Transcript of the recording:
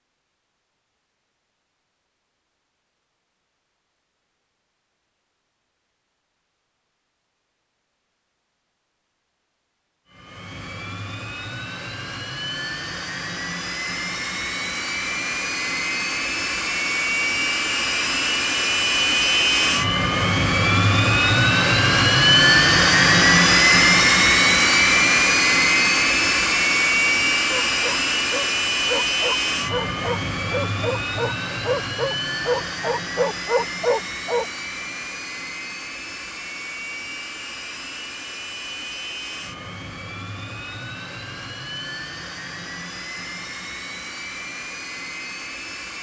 (no speech)